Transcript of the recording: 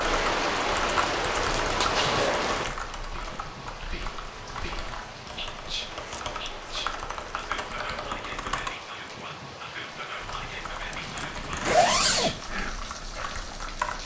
(no speech)